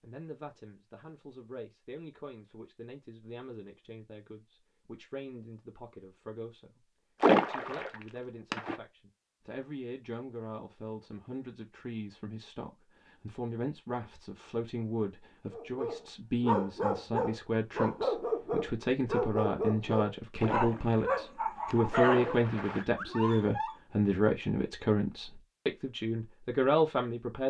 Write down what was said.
And then the vatims, the handfuls of reis, the only coins for which the natives of the Amazon exchanged their goods, which rained into the pocket of Fragoso, which he collected with evidence of perfection. So every year Joam Garral felled some hundreds of trees from his stock, and formed immense rafts of floating wood, of joists, beams, and slightly squared trunks, which were taken to Pará in charge of capable pilots, who were thoroughly acquainted with the depths of the river and the direction of its currents. On the 6th of June, the Garral family prepared